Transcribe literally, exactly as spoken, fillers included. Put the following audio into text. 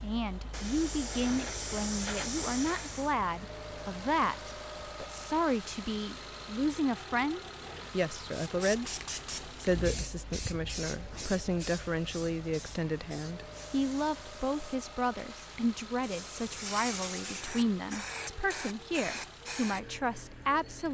And you begin explaining that you are not glad of that, but sorry to be losing a friend? Yes, Sir Ethelred, said the Assistant Commissioner, pressing deferentially the extended hand. He loved both his brothers and dreaded such rivalry between them. This person here, whom I trust absolutely